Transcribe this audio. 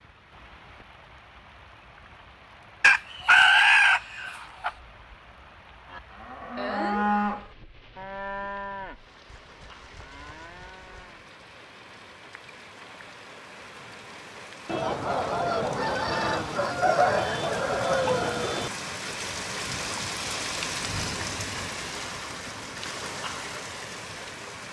(no speech)